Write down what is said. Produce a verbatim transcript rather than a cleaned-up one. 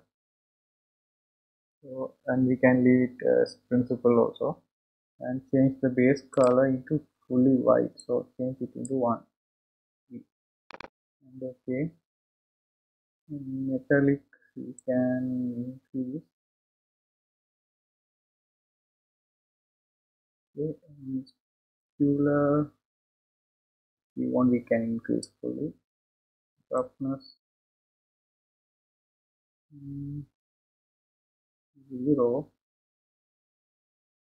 So, and we can leave it as principal also, and change the base color into fully white. So change it into one, and okay, metallic we can increase. Okay, and specular we want we can increase fully. Roughness mm, zero.